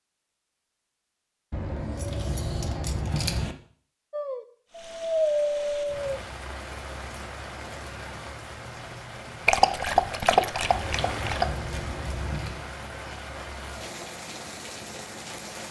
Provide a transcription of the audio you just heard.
(no speech)